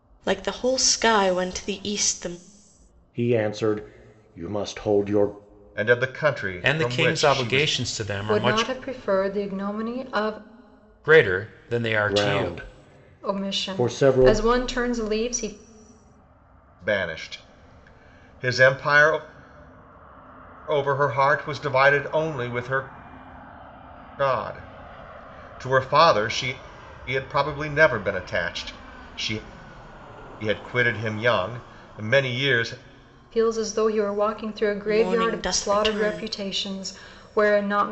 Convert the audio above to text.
Like the whole sky when to the east the... He answered, you must hold your... And of the country and the king's obligations to them are much... Would not have preferred the ignominy of... Greater than they are to you. Omission. For several... As one turns the leaves, he... Banished. His empire over her heart was divided only with her God. To her father he had probably never been attached. He had quitted him young, and many years... Feels as though he were walking through a graveyard of slaughtered reputations, wherein not